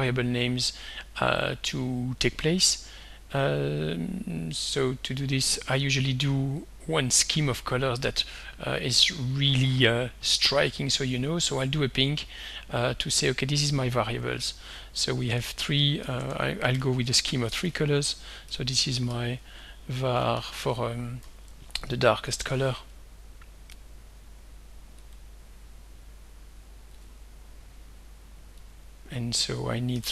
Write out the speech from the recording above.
variable names to take place. So to do this, I usually do one scheme of colors that is really striking, so you know. So I'll do a pink to say, okay, this is my variables. So we have three. I'll go with a scheme of 3 colors. So this is my var for the darkest color. And so I need